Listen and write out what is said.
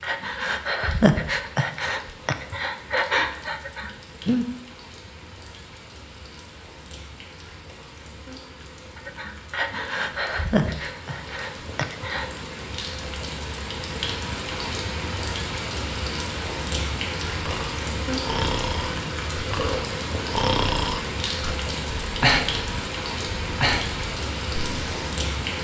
(no speech)